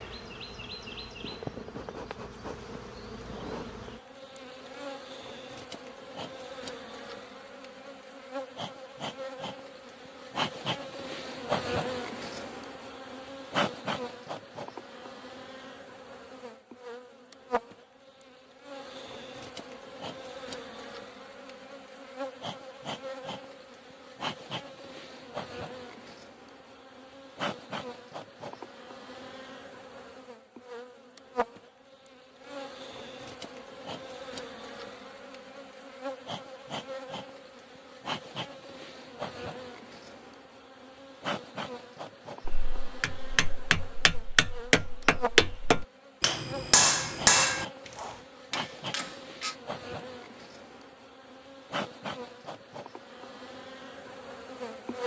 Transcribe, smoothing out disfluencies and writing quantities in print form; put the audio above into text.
(no speech)